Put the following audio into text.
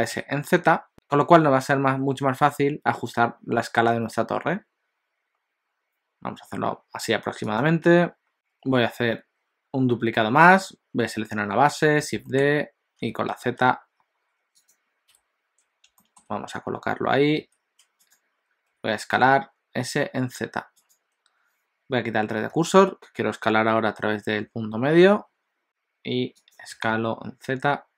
S en Z, con lo cual nos va a ser mucho más fácil ajustar la escala de nuestra torre. Vamos a hacerlo así aproximadamente. Voy a hacer un duplicado más, voy a seleccionar la base, Shift D y con la Z vamos a colocarlo ahí. Voy a escalar S en Z. Voy a quitar el 3D cursor, que quiero escalar ahora a través del punto medio y escalo en Z